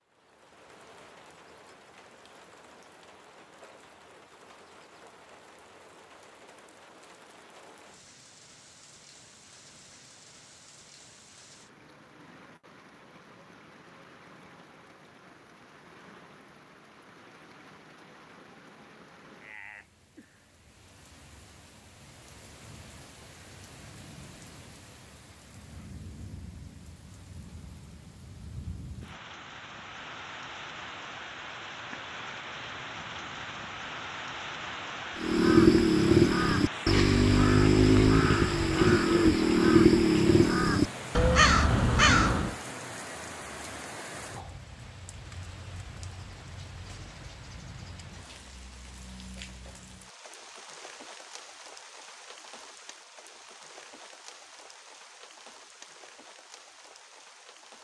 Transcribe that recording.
(no speech)